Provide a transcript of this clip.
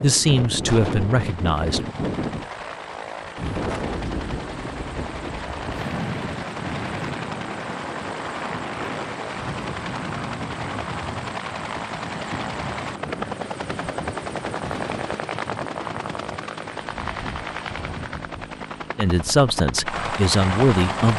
This seems to have been recognized. Substance is unworthy of